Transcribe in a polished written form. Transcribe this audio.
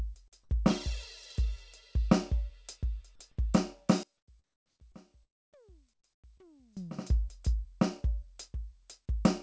(no speech)